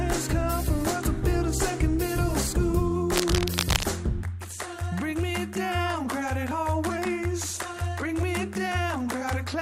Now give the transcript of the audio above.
(no speech)